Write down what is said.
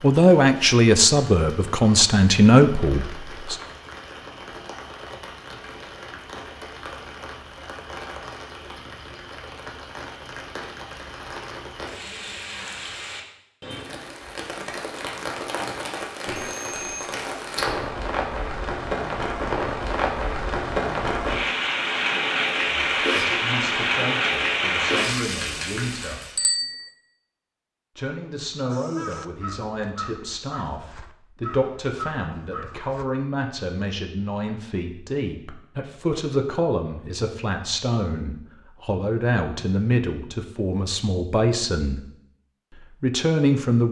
Although actually a suburb of Constantinople, turning the snow over with his iron-tipped staff, the doctor found that the colouring matter measured 9 feet deep. At foot of the column is a flat stone, hollowed out in the middle to form a small basin. Returning from the